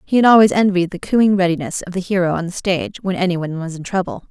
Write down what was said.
He had always envied the cooing readiness of the hero on the stage when anyone was in trouble.